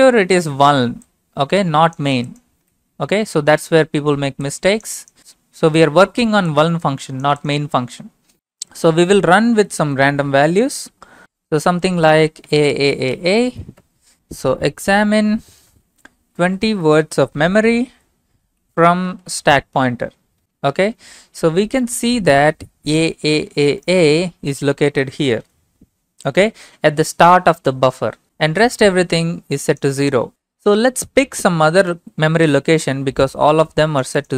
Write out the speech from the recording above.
here it is one, okay, not main. Okay, so that's where people make mistakes. So we are working on one function, not main function. So we will run with some random values. So something like a. So examine 20 words of memory from stack pointer. Okay, so we can see that a is located here, okay, at the start of the buffer, and rest everything is set to 0. So let's pick some other memory location because all of them are set to